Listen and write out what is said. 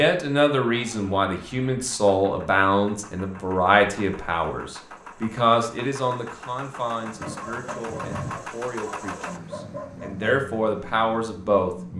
Yet another reason why the human soul abounds in a variety of powers, because it is on the confines of spiritual and corporeal creatures, and therefore the powers of both